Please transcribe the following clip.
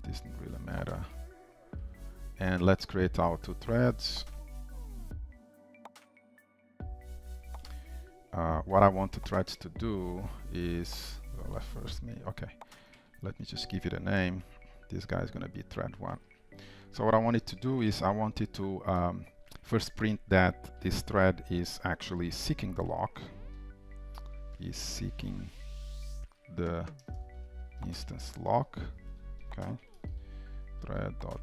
doesn't really matter. And let's create our 2 threads. What I want the threads to do is, let me just give it a name. This guy is going to be thread 1. So what I want it to do is I want it to first print that this thread is actually seeking the lock, is seeking the instance lock. Okay, thread dot